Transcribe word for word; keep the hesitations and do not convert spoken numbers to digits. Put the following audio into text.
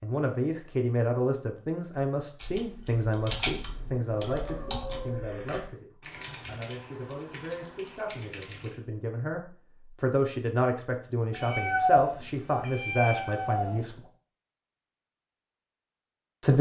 And one of these, Katie made out a list of things I must see, things I must do, things I would like to see, things I would like to do. Another she devoted to various big shopping editions which had been given her. For though she did not expect to do any shopping herself, she thought Missus Ashe might find them useful.